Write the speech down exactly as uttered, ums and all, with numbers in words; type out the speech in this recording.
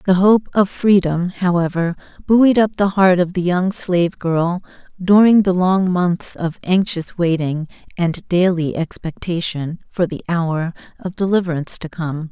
The hope of freedom, however, buoyed up the heart of the young slave girl during the long months of anxious waiting and daily expectation for the hour of deliverance to come.